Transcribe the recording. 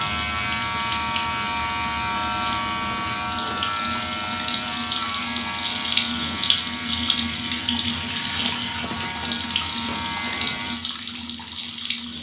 (no speech)